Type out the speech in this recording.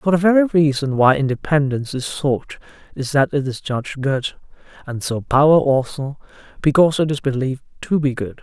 For the very reason why independence is sought is that it is judged good, and so power also, because it is believed to be good.